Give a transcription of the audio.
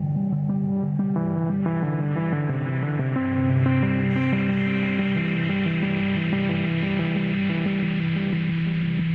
(no speech)